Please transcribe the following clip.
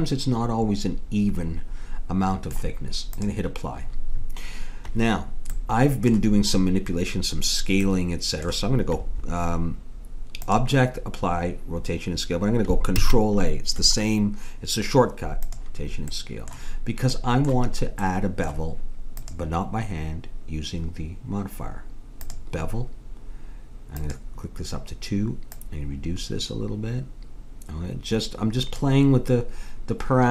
It's not always an even amount of thickness. I'm going to hit apply. Now, I've been doing some manipulation, some scaling, etc. So I'm going to go Object, Apply, Rotation and Scale, but I'm going to go Control A. It's the same, it's a shortcut, Rotation and Scale, because I want to add a bevel, but not by hand, using the modifier. Bevel. I'm going to click this up to 2 and reduce this a little bit. I'm just playing with the parameters.